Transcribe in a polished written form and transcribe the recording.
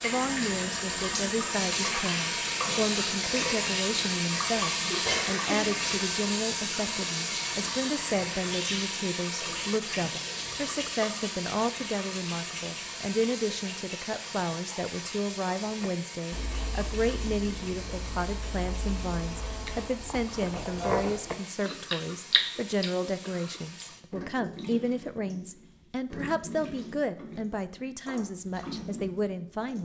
The long years with which every side was crowned formed a complete decoration in themselves, and added to the general effectiveness, as Brenda said, by making the tables look double. Her success had been altogether remarkable, and in addition to the cut flowers that were to arrive on Wednesday, a great many beautiful potted plants and vines had been sent in from various conservatories for general decorations. "We'll come, even if it rains, and perhaps they'll be good and buy 3 times as much as they would in fine